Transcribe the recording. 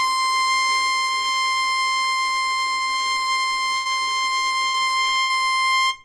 (no speech)